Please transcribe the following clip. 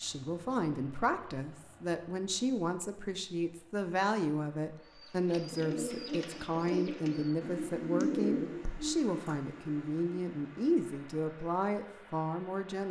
She will find in practice that when she once appreciates the value of it and observes its kind and beneficent working, she will find it convenient and easy to apply it far more generously.